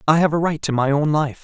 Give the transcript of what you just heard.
I have a right to my own life.